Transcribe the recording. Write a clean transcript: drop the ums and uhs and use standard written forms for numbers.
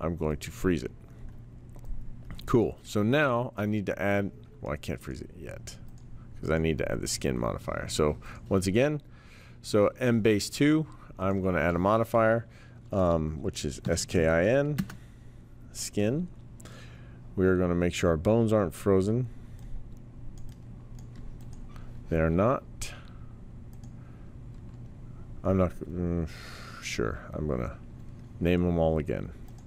I'm going to freeze it. Cool. So now I need to add, well, I can't freeze it yet because I need to add the skin modifier. So once again, so mbase2, I'm going to add a modifier, which is skin skin. We're going to make sure our bones aren't frozen. They're not. I'm not sure. I'm going to name them all again.